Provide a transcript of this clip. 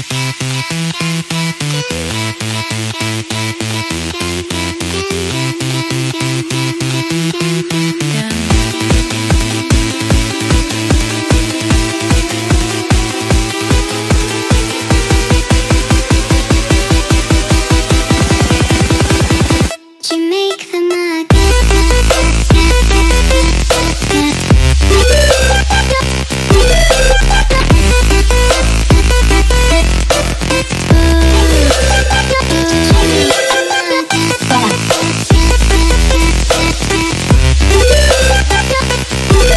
(no speech)